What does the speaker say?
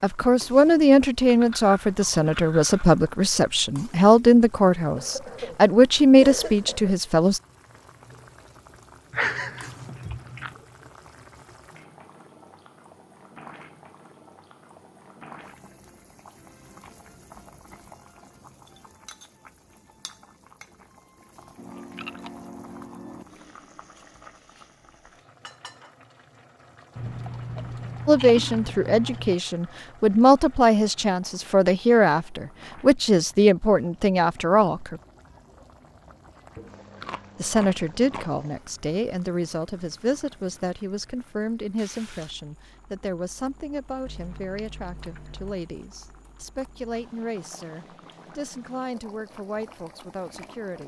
Of course, one of the entertainments offered the senator was a public reception held in the courthouse, at which he made a speech to his fellow elevation through education would multiply his chances for the hereafter, which is the important thing after all. The senator did call next day, and the result of his visit was that he was confirmed in his impression that there was something about him very attractive to ladies. Speculate in race, sir. Disinclined to work for white folks without security.